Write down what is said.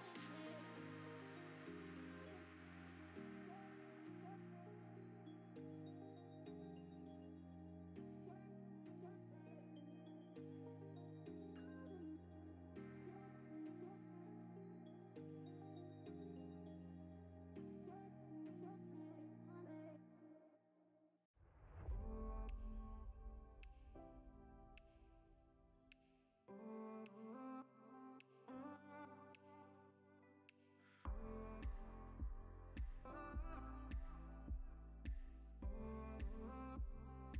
(no speech)